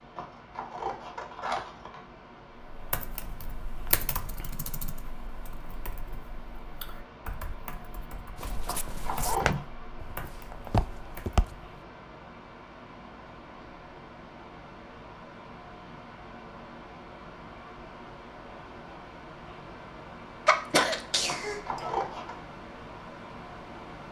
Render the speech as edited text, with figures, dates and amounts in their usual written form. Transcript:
(no speech)